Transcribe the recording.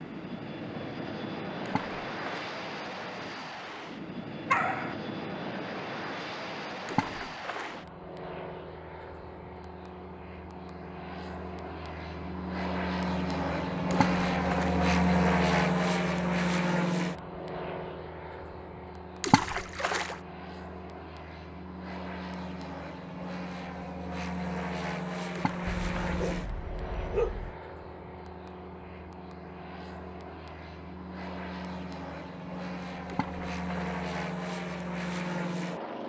(no speech)